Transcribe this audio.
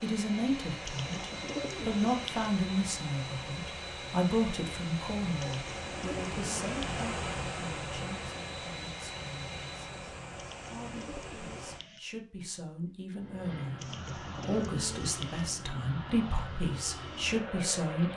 It is a native plant, but not found in this neighbourhood. I brought it from Cornwall, where it is so should be sown even earlier. August is the best time. The poppies should be sown